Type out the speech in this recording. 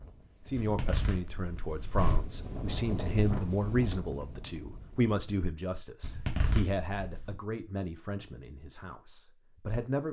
Signor Pastrini turned towards Franz, who seemed to him the more reasonable of the two. We must do him justice. He had had a great many Frenchmen in his house, but had never